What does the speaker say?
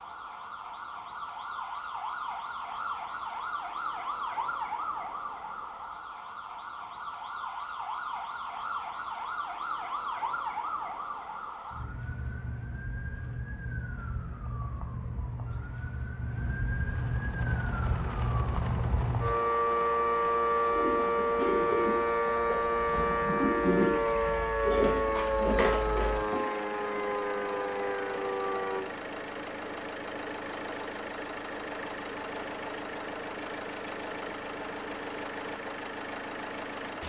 (no speech)